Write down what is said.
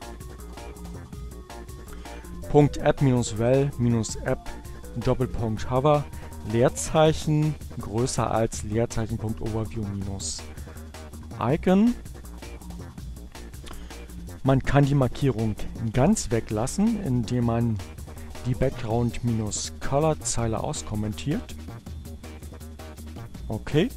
.app-well-app-hover Leerzeichen größer als Leerzeichen.overview-icon. Man kann die Markierung ganz weglassen, indem man die Background-Color-Zeile auskommentiert. Okay.